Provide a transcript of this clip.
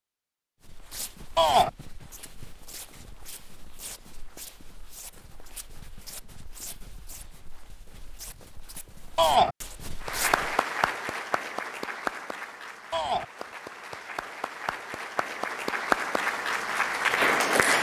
Oh! Oh!